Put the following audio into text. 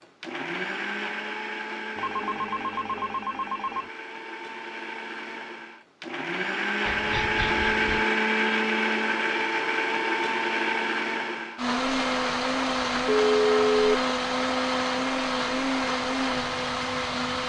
(no speech)